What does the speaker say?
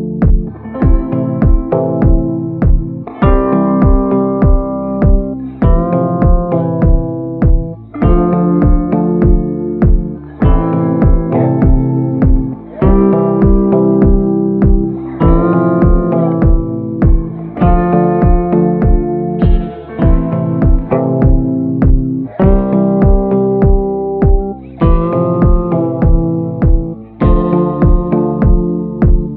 (no speech)